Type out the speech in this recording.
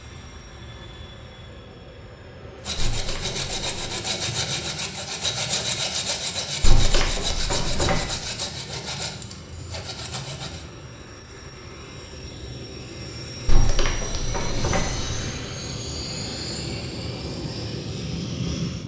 (no speech)